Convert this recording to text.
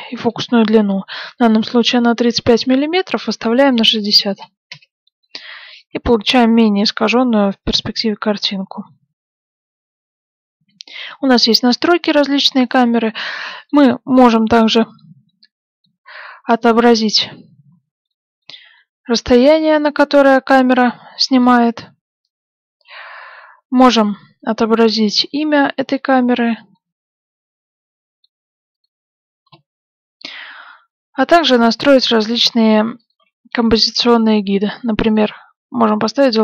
и фокусную длину. В данном случае на 35 мм, оставляем на 60. И получаем менее искаженную в перспективе картинку. У нас есть настройки различные камеры. Мы можем также отобразить расстояние, на которое камера снимает. Можем отобразить имя этой камеры. А также настроить различные композиционные гиды. Например, можем поставить